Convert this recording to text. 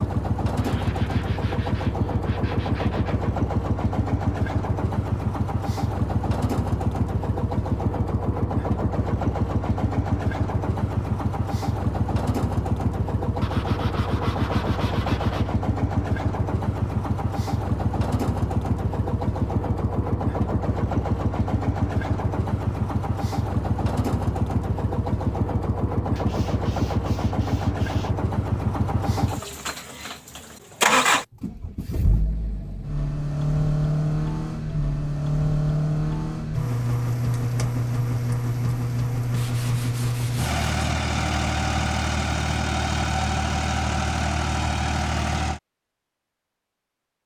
(no speech)